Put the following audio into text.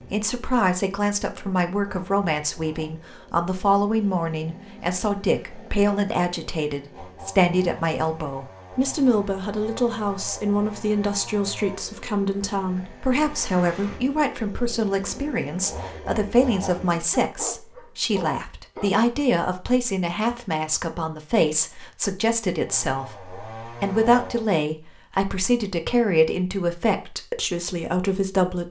In surprise, I glanced up from my work of romance weaving on the following morning and saw Dick, pale and agitated, standing at my elbow. Mr. Milburgh had a little house in one of the industrial streets of Camden Town. Perhaps, however, you write from personal experience of the failings of my sex. She laughed. The idea of placing a half-mask upon the face suggested itself, and without delay I proceeded to carry it into effect, virtuously out of his doublet.